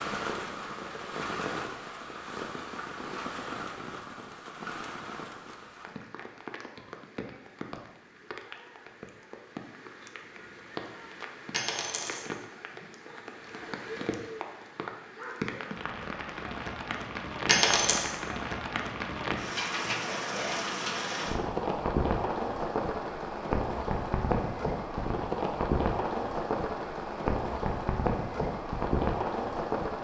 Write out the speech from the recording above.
(no speech)